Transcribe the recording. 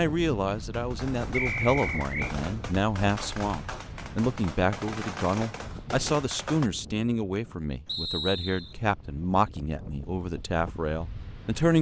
I realized that I was in that little hell of mine again, now half swamp. And looking back over the gunnel, I saw the schooner standing away from me, with the red-haired captain mocking at me over the taffrail, and turning